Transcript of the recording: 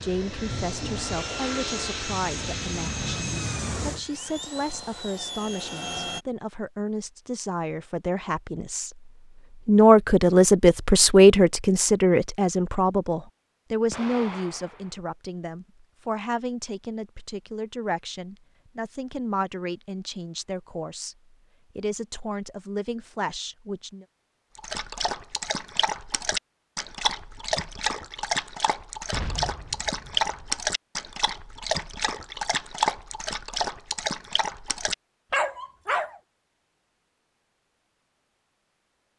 Jane confessed herself a little surprised at the match, but she said less of her astonishment than of her earnest desire for their happiness. Nor could Elizabeth persuade her to consider it as improbable. There was no use of interrupting them, for having taken a particular direction, nothing can moderate and change their course. It is a torrent of living flesh which